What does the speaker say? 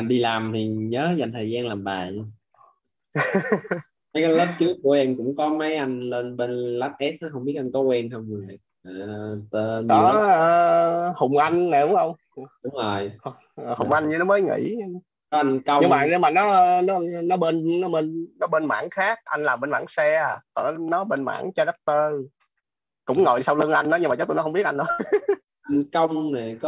Đi làm thì nhớ dành thời gian làm bài. Mấy cái lớp trước của em cũng có mấy anh lên bên lab S, không biết anh có quen không? Có Hùng Anh nè đúng không? Đúng rồi. Hùng Anh như nó mới nghỉ. Anh Công. Nhưng mà nó bên mảng khác, anh làm bên mảng xe, còn nó bên mảng tractor. Cũng ngồi sau lưng anh đó, nhưng mà chắc tụi nó không biết anh đâu. Anh Công này có